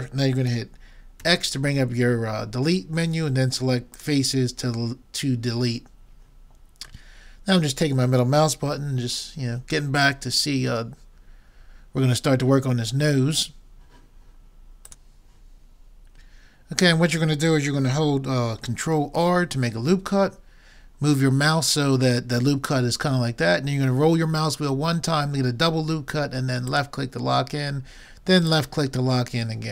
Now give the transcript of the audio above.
Now you're going to hit X to bring up your delete menu, and then select faces to delete. Now I'm just taking my middle mouse button, just getting back to see. We're going to start to work on this nose. Okay, and what you're going to do is you're going to hold Control R to make a loop cut. Move your mouse so that the loop cut is kind of like that. And then you're going to roll your mouse wheel one time, get a double loop cut, and then left click to lock in. Then left click to lock in again.